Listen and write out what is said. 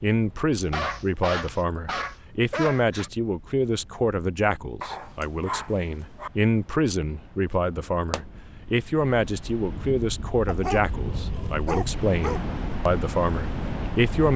"In prison," replied the farmer. "If your majesty will clear this court of the jackals, I will explain." "In prison," replied the farmer. "If your majesty will clear this court of the jackals, I will explain," replied the farmer. "If your